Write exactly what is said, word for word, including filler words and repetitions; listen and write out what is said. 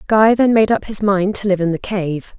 Guy then made up his mind to live in the cave.